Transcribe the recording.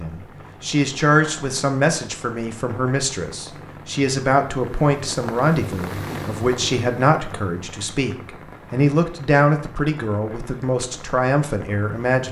She is charged with some message for me from her mistress. She is about to appoint some rendezvous of which she had not courage to speak. And he looked down at the pretty girl with the most triumphant air imaginable.